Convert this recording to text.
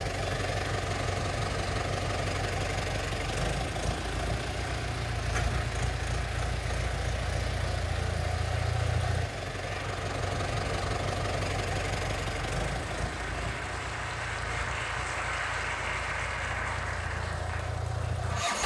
(no speech)